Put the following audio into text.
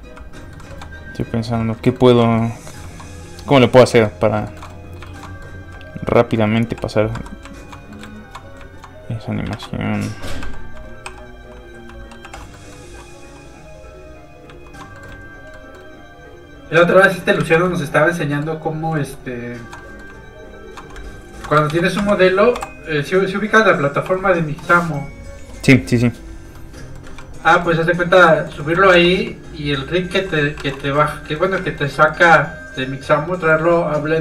Estoy pensando cómo le puedo hacer para rápidamente pasar esa animación. La otra vez Luciano nos estaba enseñando cómo cuando tienes un modelo, si ubicas la plataforma de Mixamo. Sí. Ah, pues haz de cuenta, subirlo ahí y el rig que te baja, que te saca de Mixamo, traerlo a Blender.